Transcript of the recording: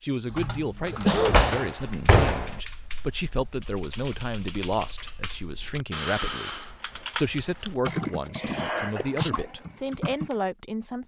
She was a good deal frightened by this very sudden change, but she felt that there was no time to be lost, as she was shrinking rapidly. So she set to work at once to eat some of the other bit. Seemed enveloped in some